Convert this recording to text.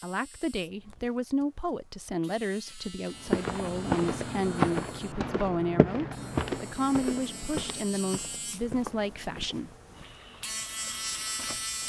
Alack the day, there was no poet to send letters to the outside world on this handling of Cupid's bow and arrow. The comedy was pushed in the most businesslike fashion.